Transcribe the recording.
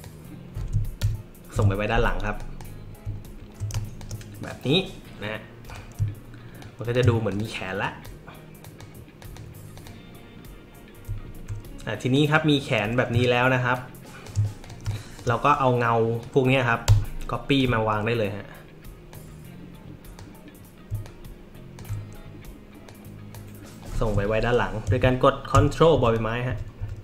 ส่งไปไว้ด้านหลังครับแบบนี้นะมันก็จะดูเหมือนมีแขนละทีนี้ครับมีแขนแบบนี้แล้วนะครับเราก็เอาเงาพวกนี้ครับ Copy มาวางได้เลยฮะส่งไปไว้ด้านหลังโดยการกด Ctrl บอใบไม้ฮะ